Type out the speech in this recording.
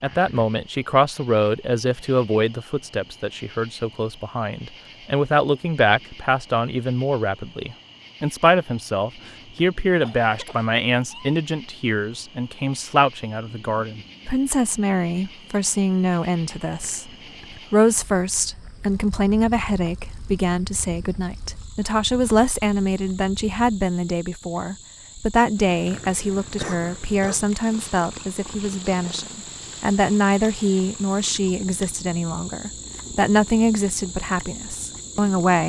At that moment, she crossed the road as if to avoid the footsteps that she heard so close behind, and without looking back, passed on even more rapidly. In spite of himself, he appeared abashed by my aunt's indigent tears and came slouching out of the garden. Princess Mary, foreseeing no end to this, rose first, and complaining of a headache, began to say goodnight. Natasha was less animated than she had been the day before, but that day, as he looked at her, Pierre sometimes felt as if he was vanishing, and that neither he nor she existed any longer, that nothing existed but happiness. Going away,